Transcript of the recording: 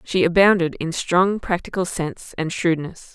She abounded in strong practical sense and shrewdness.